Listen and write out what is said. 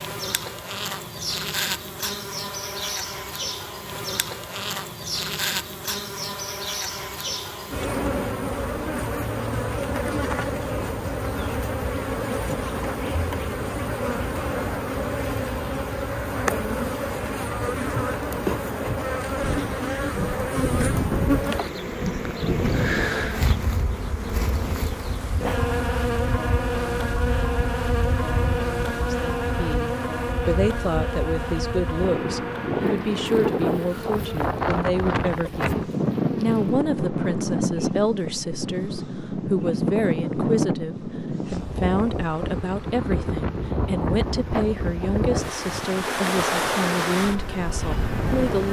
For they thought that with his good looks he would be sure to be more fortunate than they would ever get. Now one of the princess's elder sisters, who was very inquisitive, had found out about everything, and went to pay her youngest sister a visit in the ruined castle.